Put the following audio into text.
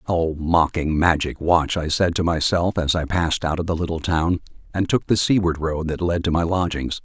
"Oh, mocking magic watch," I said to myself as I passed out of the little town and took the seaward road that led to my lodgings.